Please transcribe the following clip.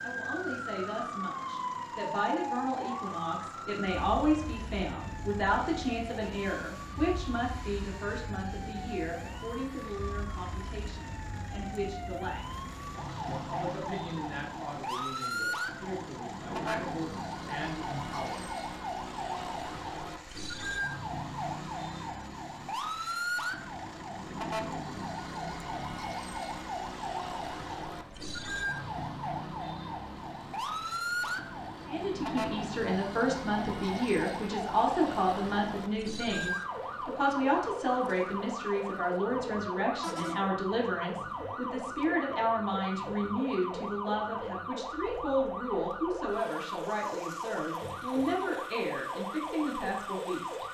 I will only say thus much, that by the vernal equinox it may always be found, without the chance of an error, which must be the first month of the year according to the lunar computation, and which the last. Public opinion in that part of the evening was spiritually practical and empowered. To keep Easter in the first month of the year, which is also called the month of new things, because we ought to celebrate the mysteries of our Lord's resurrection and our deliverance, with the spirit of our minds renewed to the love of heaven, which threefold rule, whosoever shall rightly observe, will never err in fixing the paschal feast.